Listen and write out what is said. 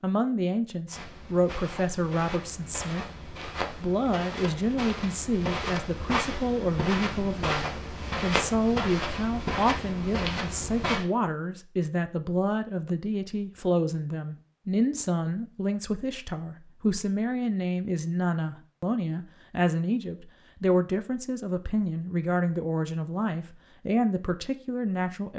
Among the ancients, wrote Professor Robertson Smith, blood is generally conceived as the crucible or vehicle of life, and so the account often given of sacred waters is that the blood of the deity flows in them. Ninsun links with Ishtar, whose Sumerian name is Nana. As in Egypt, there were differences of opinion regarding the origin of life and the particular natural